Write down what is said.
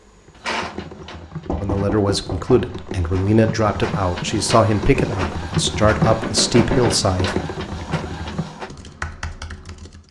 When the letter was concluded and Relina dropped it out, she saw him pick it up and start up a steep hillside.